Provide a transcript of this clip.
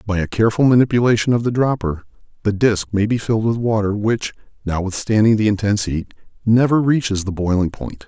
By a careful manipulation of the dropper, the disc may be filled with water which, notwithstanding the intense heat, never reaches the boiling point.